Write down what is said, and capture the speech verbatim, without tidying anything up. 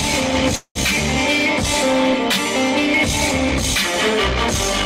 (no speech)